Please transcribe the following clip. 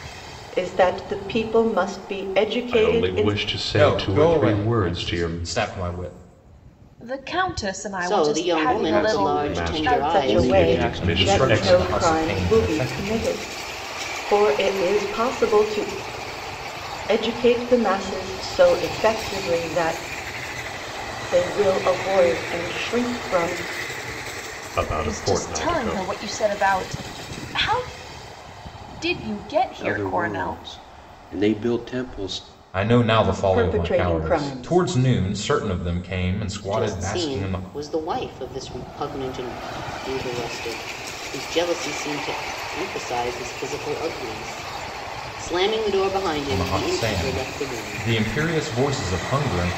is that the people must be educated. I only wish to say 2 or 3 words to your... Snap my whip. The Countess and I were just having a little... large, tender eyes. Such a way that no crime will be committed. For it is possible to educate the masses so effectively that they will avoid and shrink from... About a fortnight ago. I was just telling her what you said about... How did you get here, Coronel? And they built temples. I know now the folly of my cowardice. Towards noon, certain of them came and squatted basking in the... was the wife of this repugnant and brutal rustic, whose jealousy seemed to emphasize his physical ugliness. Slamming the door behind him, he instantly left the room. The imperious voices of hunger and